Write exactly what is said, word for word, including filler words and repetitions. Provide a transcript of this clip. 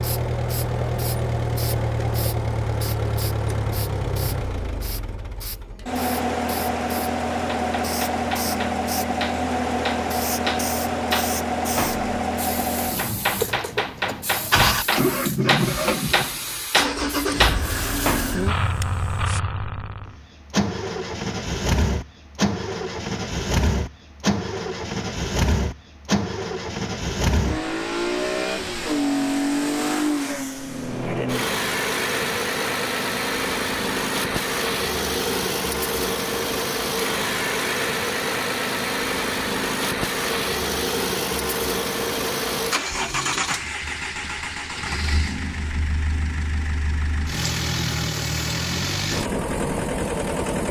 (no speech)